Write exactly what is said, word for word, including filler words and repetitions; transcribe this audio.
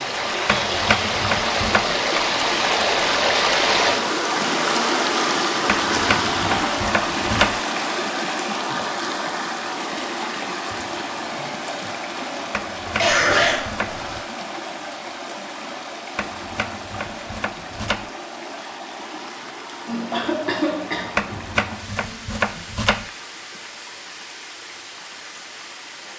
(no speech)